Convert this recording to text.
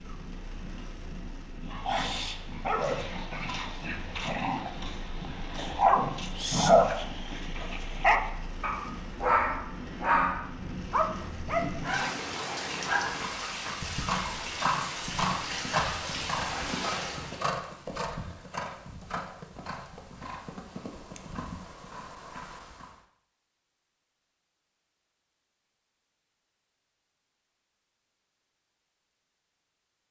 (no speech)